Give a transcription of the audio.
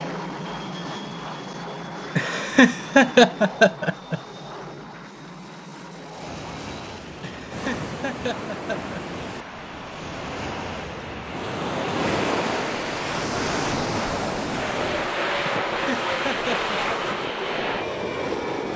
(no speech)